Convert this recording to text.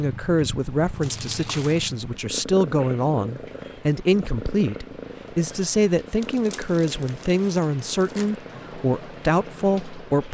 occurs with reference to situations which are still going on and incomplete is to say that thinking occurs when things are uncertain or doubtful or